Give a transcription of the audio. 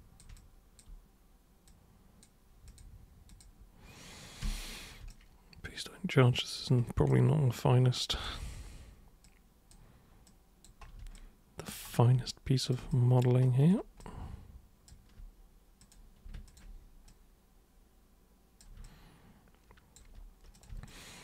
Please don't judge, this is probably not the finest piece of modelling here.